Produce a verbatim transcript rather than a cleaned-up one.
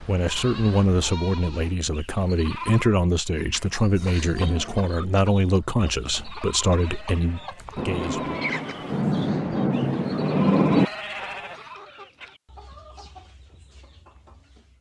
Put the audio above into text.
When a certain one of the subordinate ladies of the comedy entered on the stage, the trumpet major in his corner not only looked conscious, but started engaging.